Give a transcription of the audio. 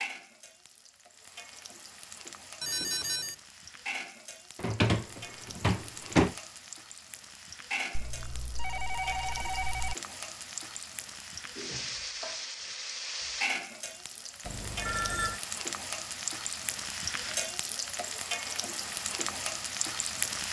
(no speech)